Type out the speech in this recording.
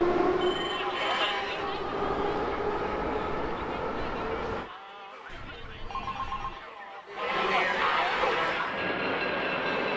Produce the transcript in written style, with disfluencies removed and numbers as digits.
(no speech)